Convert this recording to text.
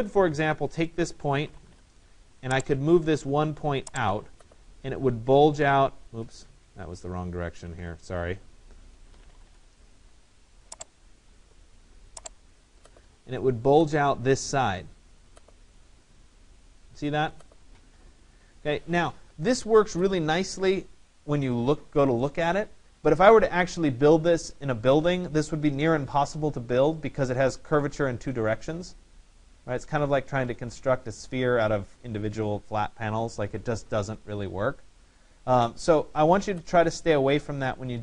For example, take this point, and I could move this one point out, and it would bulge out. Oops, that was the wrong direction here. Sorry. And it would bulge out this side. See that? Okay. Now, this works really nicely when you go to look at it. But if I were to actually build this in a building, this would be near impossible to build because it has curvature in two directions. Right? It's kind of like trying to construct a sphere out of individual flat panels. Like, it just doesn't really work. So I want you to try to stay away from that when you